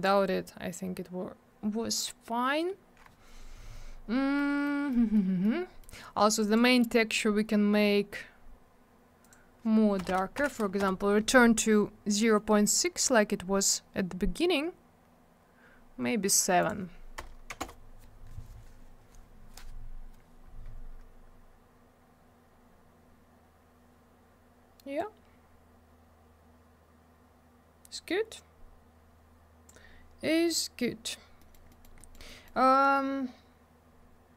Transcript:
Doubt it. I think it was fine. Also, the main texture we can make more darker. For example, return to 0.6 like it was at the beginning. Maybe 7. Yeah. It's good. Is good.